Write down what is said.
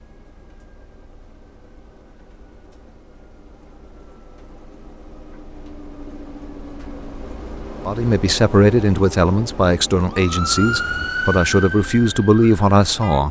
The body may be separated into its elements by external agencies, but I should have refused to believe what I saw.